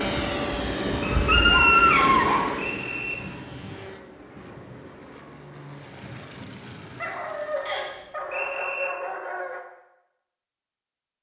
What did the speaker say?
(no speech)